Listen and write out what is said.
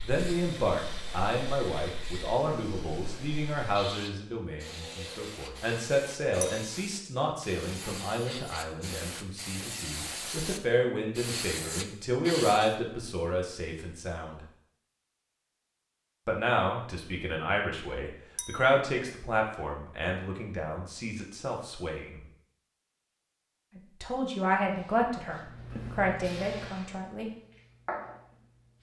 Then we embarked, I and my wife, with all our movables, leaving our houses and domains and so forth, and set sail, and ceased not sailing from island to island and from sea to sea, with a fair wind and favouring, till we arrived at Bassorah safe and sound. But now, to speak in an Irish way, the crowd takes the platform, and looking down, sees itself swaying. I told you I had neglected her, cried David contritely.